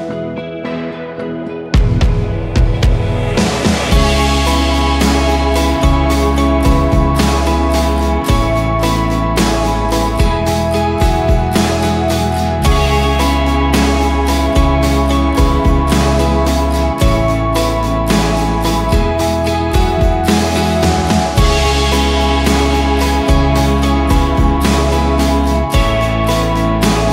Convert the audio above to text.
(no speech)